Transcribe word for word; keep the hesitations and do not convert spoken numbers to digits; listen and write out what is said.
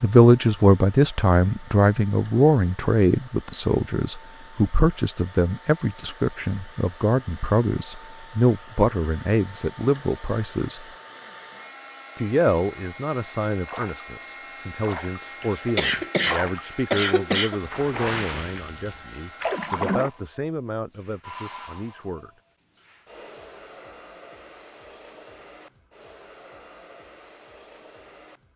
The villagers were by this time driving a roaring trade with the soldiers, who purchased of them every description of garden produce, milk, butter, and eggs at liberal prices. To yell is not a sign of earnestness, intelligence, or feeling. The average speaker will deliver the foregoing line on destiny with about the same amount of emphasis on each word.